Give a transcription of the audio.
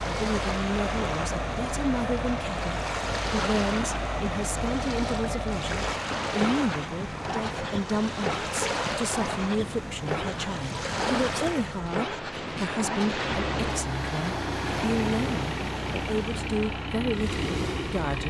breathing never was a better mother than Cathy, who learns, in her scanty intervals of leisure, innumerable deaf and dumb arts to soften the affliction of her child. She works very hard, her husband an excellent one, being lonely and able to do very little guardian.